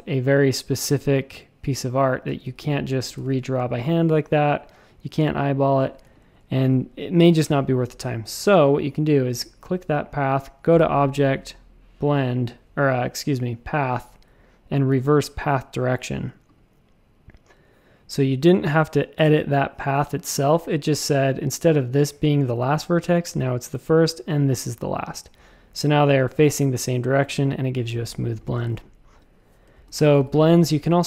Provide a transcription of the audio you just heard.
a very specific piece of art that you can't just redraw by hand like that. You can't eyeball it, and it may just not be worth the time. So what you can do is click that path, go to Object, Blend, or Path, and reverse path direction. So you didn't have to edit that path itself. It just said, instead of this being the last vertex, now it's the first, and this is the last. So now they are facing the same direction, and it gives you a smooth blend. So blends, you can also